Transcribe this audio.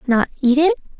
not eat it?